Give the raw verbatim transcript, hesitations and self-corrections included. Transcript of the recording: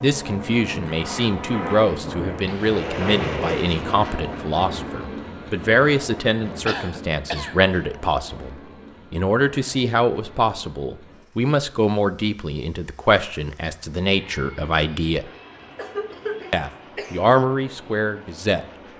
This confusion may seem too gross to have been really committed by any competent philosopher, but various attendant circumstances rendered it possible. In order to see how it was possible, we must go more deeply into the question as to the nature of idea. The Armory Square Gazette